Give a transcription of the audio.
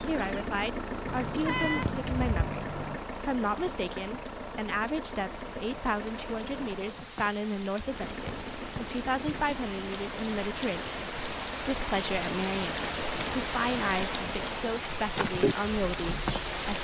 Here," I replied, "are a few of them that stick in my memory. If I'm not mistaken, an average depth of 8,200 meters was found in the North Atlantic, and 2,500 meters in the Mediterranean." With pleasure at Mary Ann, whose fine eyes had fixed so expressively on Willoughby as to